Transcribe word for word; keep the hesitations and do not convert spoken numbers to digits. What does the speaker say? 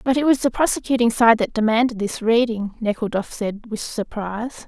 But it was the prosecuting side that demanded this reading, Nekhludoff said with surprise.